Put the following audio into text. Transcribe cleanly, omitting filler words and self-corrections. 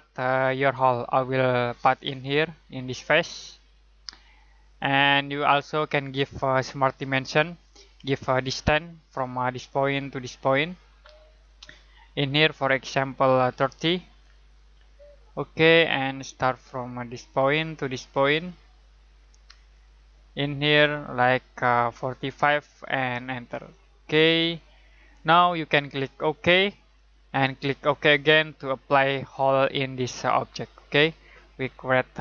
your hole. I will put in here in this face, and you also can give smart dimension, give a distance from this point to this point. In here, for example, 30. Okay, and start from this point to this point. In here, like 45, and enter. Okay, now you can click OK, and click OK again to apply hole in this object. Okay, we create